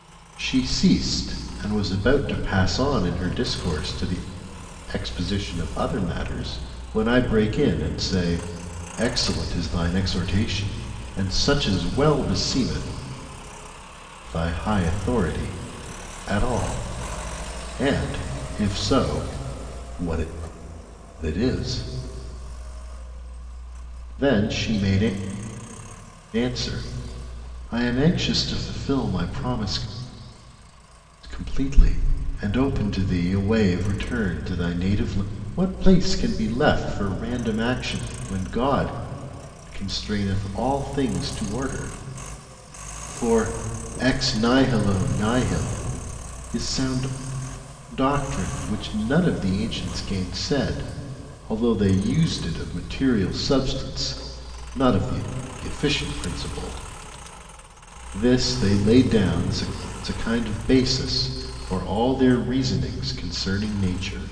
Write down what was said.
She ceased, and was about to pass on in her discourse to the exposition of other matters, when I break in and say, Excellent is thine exhortation, and such as well beseemeth thy high authority at all, and, if so, what it is. Then she made answer, I am anxious to fulfill my promise completely, and open to thee a way of return to thy native land. What place can be left for random action when God constraineth all things to order? For ex nihilo nihil is sound doctrine which none of the ancients gainsaid, although they used it of material substance, not of the efficient principle. This they laid down as a kind of basis for all their reasonings concerning nature.